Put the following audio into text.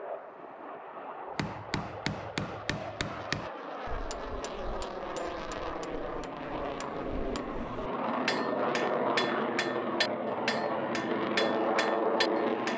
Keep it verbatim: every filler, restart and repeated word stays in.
(no speech)